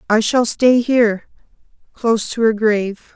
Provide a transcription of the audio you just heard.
I shall stay here, close to her grave.